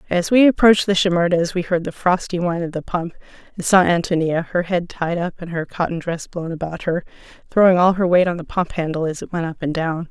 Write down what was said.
As we approached the Shimerdas, we heard the frosty whine of the pump and saw Antonia, her head tied up and her cotton dress blown about her, throwing all her weight on the pump handle as it went up and down.